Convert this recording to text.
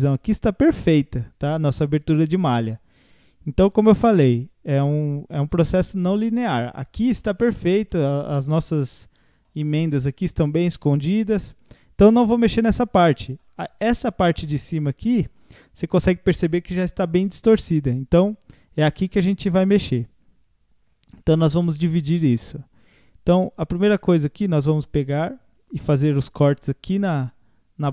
aqui está perfeita, tá? Nossa abertura de malha. Então, como eu falei, é um processo não linear. Aqui está perfeito, as nossas emendas aqui estão bem escondidas. Então, não vou mexer nessa parte. Essa parte de cima aqui, você consegue perceber que já está bem distorcida. Então, é aqui que a gente vai mexer. Então, nós vamos dividir isso. Então, a primeira coisa aqui, nós vamos pegar e fazer os cortes aqui na